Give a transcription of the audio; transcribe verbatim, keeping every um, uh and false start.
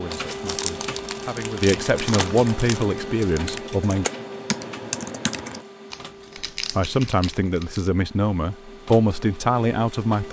Having with the exception of one painful experience of my I sometimes think that this is a misnomer, almost entirely out of my